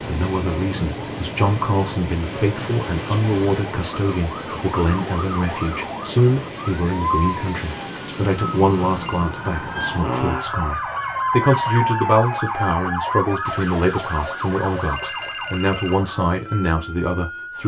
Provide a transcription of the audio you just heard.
for no other reason has John Carlson been the faithful and unrewarded custodian for Glen Ellen Refuge. Soon we were in the green country, but I took one last glance back at the smoke-filled sky. They constituted the balance of power in the struggles between the labour castes and the oligarchs, and now to one side and now to the other,